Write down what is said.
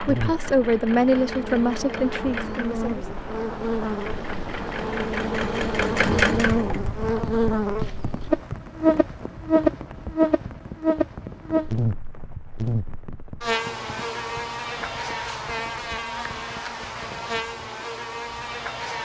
We pass over the many little dramatic intrigues and reserves.